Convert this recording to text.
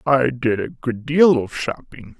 I did a good deal of shopping.